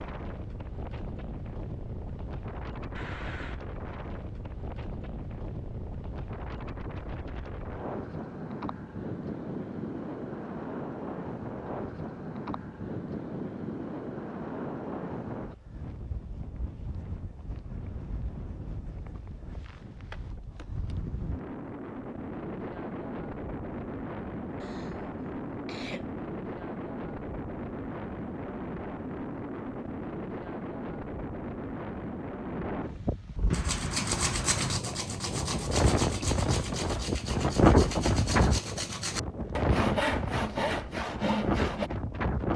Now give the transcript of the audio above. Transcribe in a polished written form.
(no speech)